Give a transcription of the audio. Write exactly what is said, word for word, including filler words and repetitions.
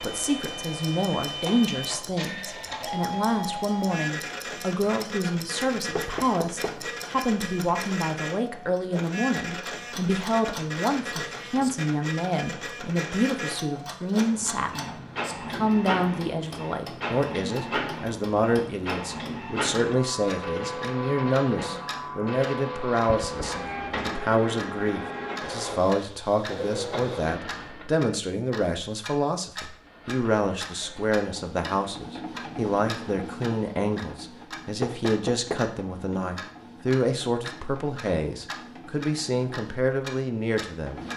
But secrets, as you know, are dangerous things, and at last, one morning, a girl who was in the service of the palace happened to be walking by the lake early in the morning and beheld a wonderful, handsome young man in a beautiful suit of green satin come down to the edge of the lake. Nor is it, as the modern idiots would certainly say it is, a mere numbness or negative paralysis of the powers of grief. It is folly to talk of this or that, demonstrating the rationalist philosophy. He relished the squareness of the houses. He liked their clean angles, as if he had just cut them with a knife. Through a sort of purple haze, could be seen comparatively near to them